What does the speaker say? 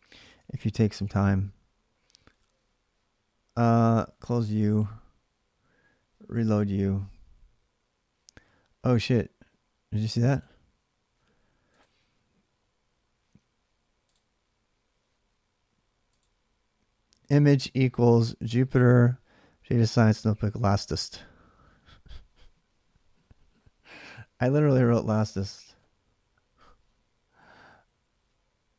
if you take some time. Close you. Reload you. Oh shit. Did you see that? Image equals Jupyter Data Science Notebook Lastest. I literally wrote Lastest.